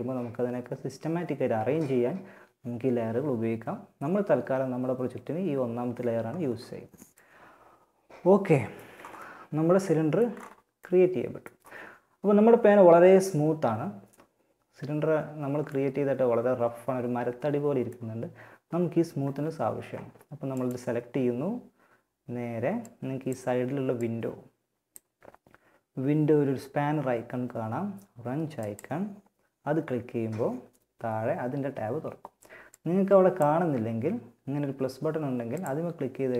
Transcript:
നമുക്കതിനൊക്കെ സിസ്റ്റമാറ്റിക്കായിട്ട് arrange ചെയ്യാൻ നമുക്ക് ഈ ലെയറുകൾ ഉപയോഗിക്കാം. നമ്മൾ തൽക്കാലം നമ്മുടെ പ്രൊജക്റ്റിന് ഈ ഒന്നാമത്തെ ലെയറാണ് യൂസ് ചെയ്യുന്നത്. ഓക്കെ, നമ്മുടെ സിലിണ്ടർ ക്രിയേറ്റ് ചെയ്യപ്പെട്ടു. അപ്പോൾ നമ്മുടെ പേന വളരെ സ്മൂത്താണ്. സിലിണ്ടർ നമ്മൾ ക്രിയേറ്റ് ചെയ്തിട്ട് വളരെ റഫാണ്, ഒരു മരത്തടി പോലെ ഇരിക്കുന്നുണ്ട്. നമുക്ക് ഈ സ്മൂത്ത്നെസ് ആവശ്യമാണ്. അപ്പോൾ നമ്മളിത് സെലക്ട് ചെയ്യുന്നു. നേരെ നിങ്ങൾക്ക് ഈ സൈഡിലുള്ള വിൻഡോയിൽ ഒരു സ്പാനർ ഐക്കൺ കാണാം, റഞ്ച് ഐക്കൺ. അത് ക്ലിക്ക് ചെയ്യുമ്പോൾ താഴെ അതിൻ്റെ ടാബ് തുറക്കും. നിങ്ങൾക്ക് അവിടെ കാണുന്നില്ലെങ്കിൽ ഇങ്ങനെ ഒരു പ്ലസ് ബട്ടൺ ഉണ്ടെങ്കിൽ അതിൽ ക്ലിക്ക് ചെയ്ത്